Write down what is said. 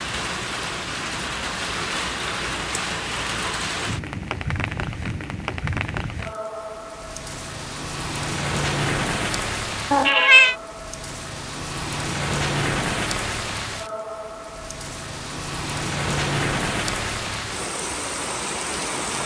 (no speech)